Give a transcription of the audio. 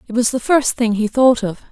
It was the first thing he thought of.